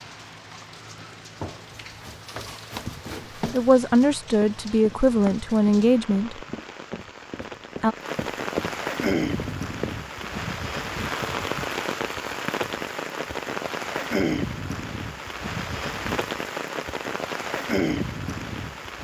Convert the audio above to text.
It was understood to be equivalent to an engagement.